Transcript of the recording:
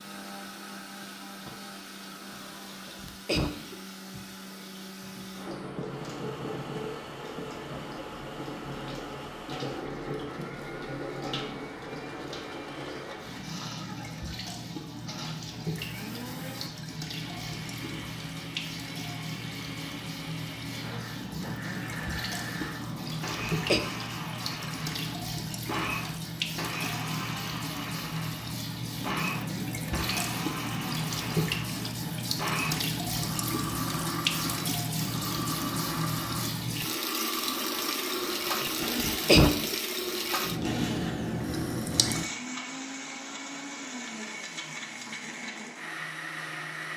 (no speech)